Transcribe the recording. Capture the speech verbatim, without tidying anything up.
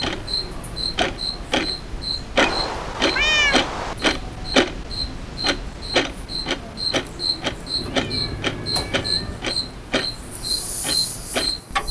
(no speech)